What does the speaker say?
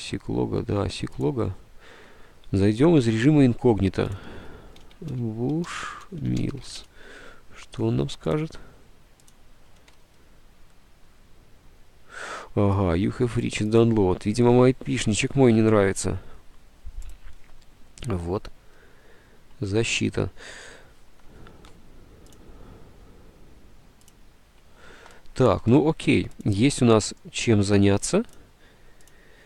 Сиклога, да, сиклога. Зайдем из режима инкогнито. Bushmills. Что он нам скажет? Ага, you have reached download. Видимо, мой айпишничек мой не нравится. Вот. Защита. Так, ну окей. Есть у нас чем заняться.